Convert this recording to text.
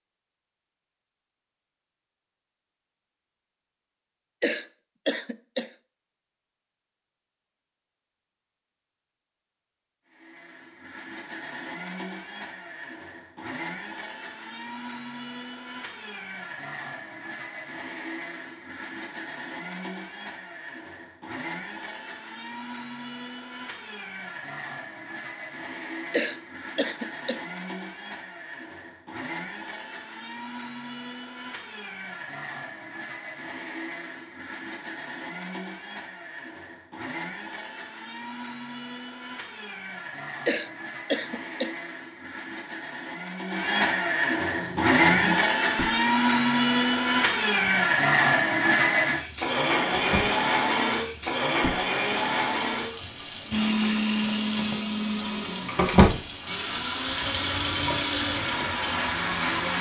(no speech)